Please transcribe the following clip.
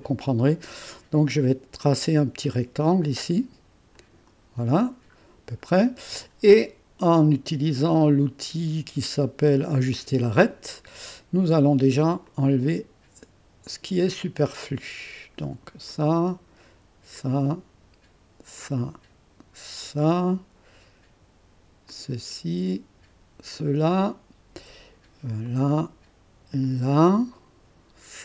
Vous comprendrez. Donc je vais tracer un petit rectangle ici. Voilà, à peu près. Et en utilisant l'outil qui s'appelle ajuster l'arête, nous allons déjà enlever ce qui est superflu. Donc ça, ça, ça, ça, ceci, cela, là, là,